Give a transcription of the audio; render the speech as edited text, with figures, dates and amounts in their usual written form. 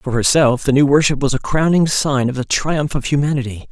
For herself, the new worship was a crowning sign of the triumph of humanity.